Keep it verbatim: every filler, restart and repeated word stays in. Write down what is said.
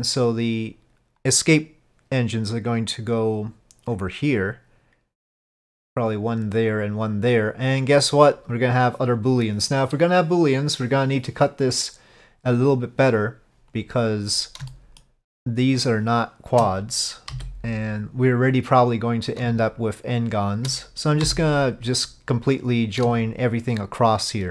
So the escape engines are going to go over here. Probably one there and one there. And guess what? We're going to have other booleans. Now, if we're going to have booleans, we're going to need to cut this a little bit better because these are not quads. And we're already probably going to end up with n-gons. So I'm just going to just completely join everything across here.